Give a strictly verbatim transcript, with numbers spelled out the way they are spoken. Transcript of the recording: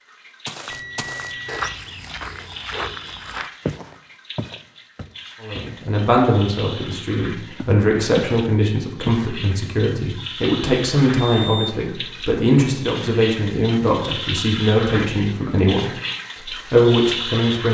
Following an abandonment of the stream under exceptional conditions of comfort and security. It would take some time, obviously, but the interested observation of the young doctor received no attention from anyone. Over which the coming spring